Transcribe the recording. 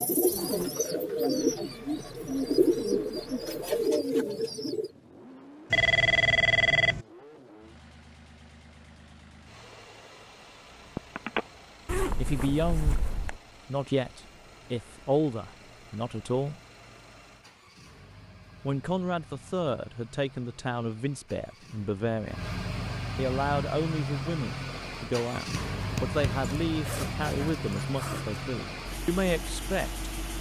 If he be young, not yet. If older, not at all. When Conrad III had taken the town of Winsberg in Bavaria, he allowed only the women to go out, but they had leave to carry with them as much as they pleased. You may expect